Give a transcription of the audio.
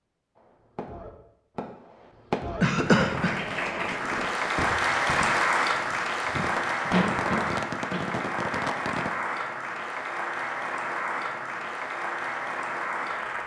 (no speech)